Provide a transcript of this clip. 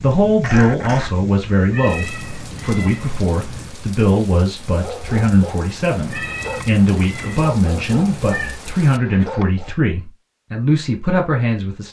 The whole bill also was very low. For the week before, the bill was but $347, and the week above mentioned but $343. And Lucy put up her hands with